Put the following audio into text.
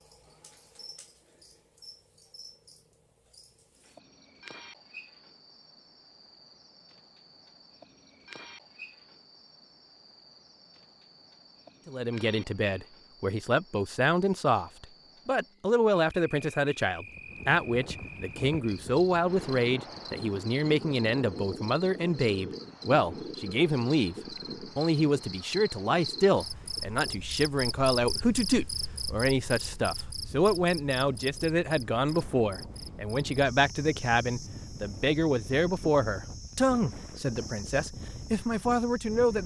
To let him get into bed, where he slept both sound and soft. But a little while after the princess had a child, at which the king grew so wild with rage that he was near making an end of both mother and babe. Well, she gave him leave, only he was to be sure to lie still, and not to shiver and call out "hoot-toot-toot" or any such stuff. So it went now just as it had gone before, and when she got back to the cabin, the beggar was there before her. "Tongue," said the princess, "if my father were to know that